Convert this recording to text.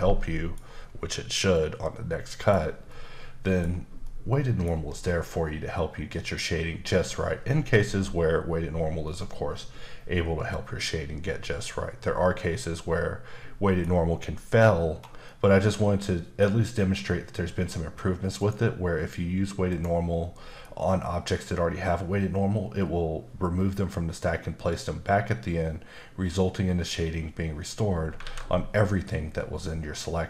help you, which it should on the next cut, then weighted normal is there for you to help you get your shading just right in cases where weighted normal is, of course, able to help your shading get just right. There are cases where weighted normal can fail, but I just wanted to at least demonstrate that there's been some improvements with it, where if you use weighted normal on objects that already have a weighted normal, it will remove them from the stack and place them back at the end, resulting in the shading being restored on everything that was in your selection.